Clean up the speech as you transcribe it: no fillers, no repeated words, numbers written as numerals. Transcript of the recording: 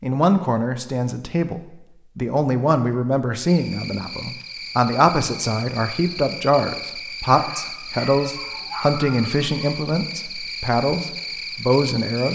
In one corner stands a table, the only one we remember seeing on the Napo. On the opposite side are heaped up jars, pots, kettles, hunting and fishing implements, paddles, bows and arrows,